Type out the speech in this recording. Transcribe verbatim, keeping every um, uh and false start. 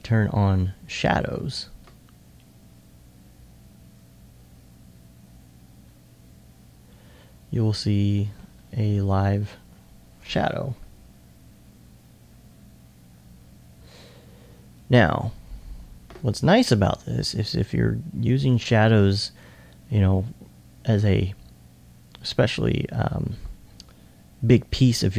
turn on shadows. You will see a live shadow. Now, what's nice about this is if you're using shadows, you know, as a especially um, big piece of